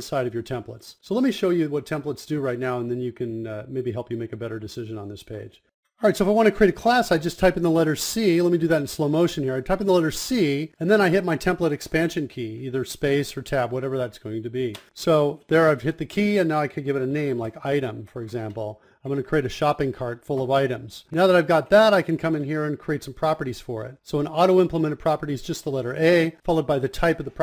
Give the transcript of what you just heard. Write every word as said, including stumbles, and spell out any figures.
side of your templates. So let me show you what templates do right now, and then you can uh, maybe help you make a better decision on this page. All right, so if I want to create a class, I just type in the letter C. Let me do that in slow motion here. I type in the letter C, and then I hit my template expansion key, either space or tab, whatever that's going to be. So there I've hit the key, and now I could give it a name, like item, for example. I'm going to create a shopping cart full of items. Now that I've got that, I can come in here and create some properties for it. So an auto-implemented property is just the letter A, followed by the type of the property.